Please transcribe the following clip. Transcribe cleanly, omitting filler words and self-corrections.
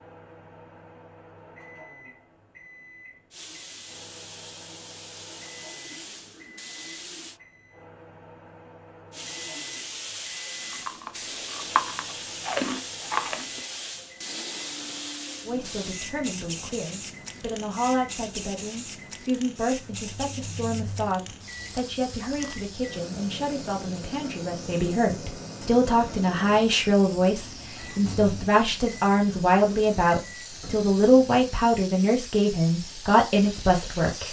Voice still determined to be clear, but in the hall outside the bedroom, Susan burst into such a storm of sobs that she had to hurry to the kitchen and shut herself in the pantry lest they be heard. Still talked in a high, shrill voice, and still thrashed his arms wildly about, till the little white powder the nurse gave him got in its blessed work.